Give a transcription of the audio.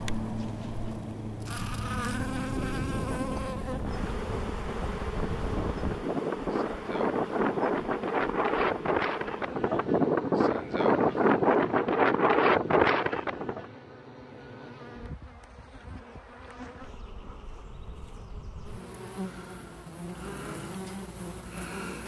(no speech)